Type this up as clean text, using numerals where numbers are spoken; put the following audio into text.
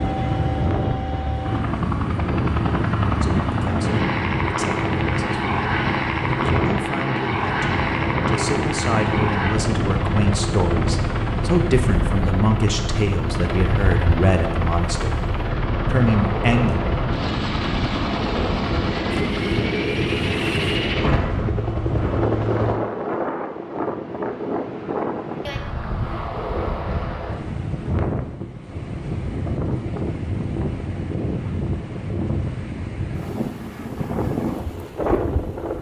Sit beside her and listen to her quaint stories, so different from the monkish tales that he had heard and read at the monastery, turning angry.